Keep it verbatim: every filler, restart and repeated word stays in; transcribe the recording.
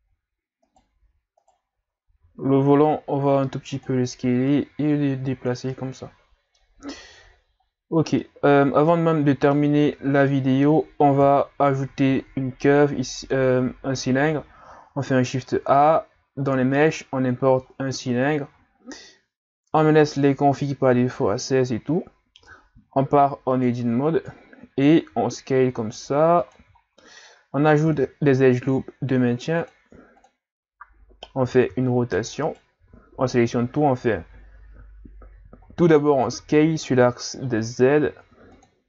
Le volant, on va un tout petit peu l'escaler et le déplacer comme ça. Ok, euh, avant même de terminer la vidéo, on va ajouter une curve ici, euh, un cylindre. On fait un Shift A, dans les mèches, on importe un cylindre. On me laisse les configs par défaut à seize et tout. On part en Edit Mode et on scale comme ça. On ajoute des edge loops de maintien. On fait une rotation. On sélectionne tout. On fait tout d'abord on scale sur l'axe des Z.